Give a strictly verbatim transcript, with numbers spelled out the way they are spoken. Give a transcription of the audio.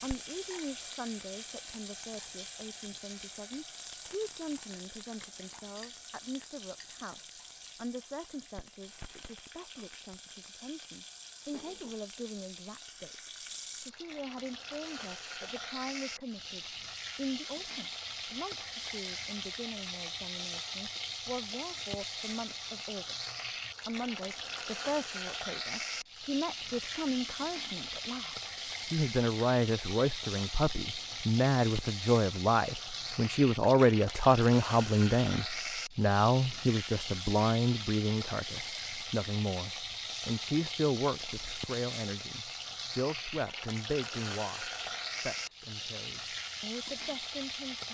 On the evening of Sunday, September thirtieth, eighteen seventy-seven, two gentlemen presented themselves at Mister Rook's house, under circumstances which especially excited his attention. Incapable of giving exact dates, Cecilia had informed her that the crime was committed in the autumn. The month to choose in beginning her examination was therefore the month of August. On Monday, the first of October, he met with some encouragement at last. She had been a riotous, roistering puppy, mad with the joy of life, when she was already a tottering, hobbling dame. Now he was just a blind, breathing carcass, nothing more. And she still worked with frail energy, still swept and baked and washed, fetched and carried. With the best intentions,